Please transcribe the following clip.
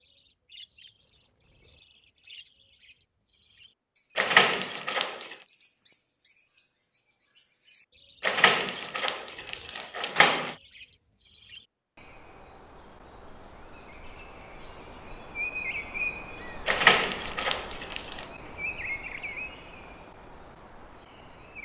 (no speech)